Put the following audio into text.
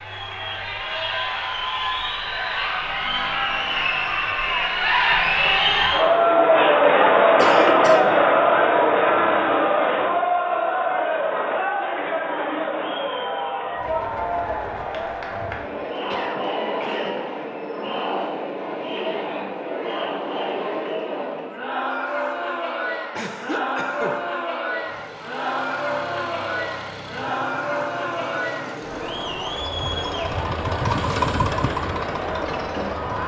(no speech)